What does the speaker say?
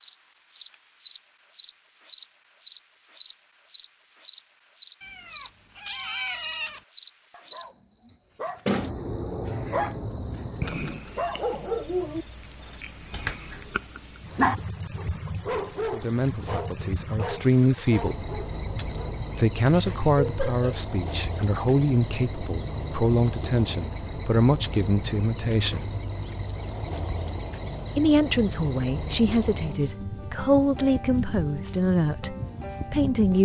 Their mental faculties are extremely feeble. They cannot acquire the power of speech and are wholly incapable of prolonged attention, but are much given to imitation. In the entrance hallway, she hesitated, coldly composed and alert, painting